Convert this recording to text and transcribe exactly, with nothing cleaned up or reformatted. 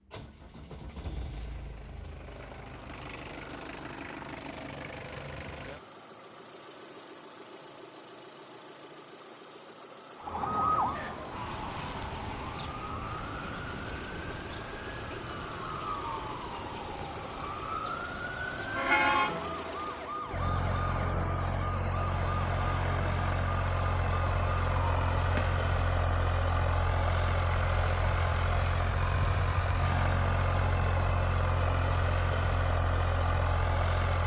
(no speech)